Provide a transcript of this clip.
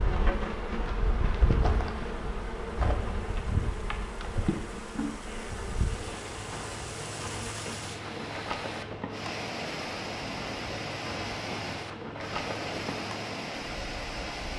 (no speech)